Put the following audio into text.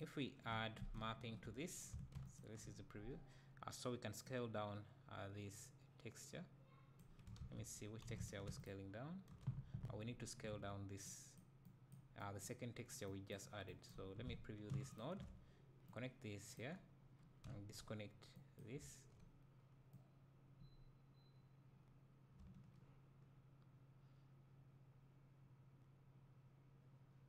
if we add mapping to this, so this is the preview, so we can scale down this texture. Let me see which texture are we scaling down. We need to scale down this, the second texture we just added. So let me preview this node, connect this here, and disconnect this.